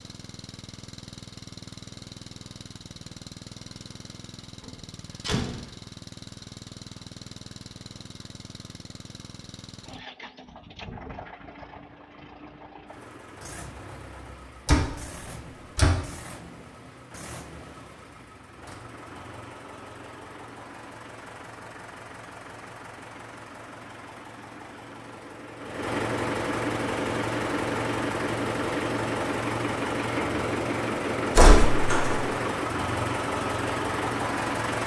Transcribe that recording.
(no speech)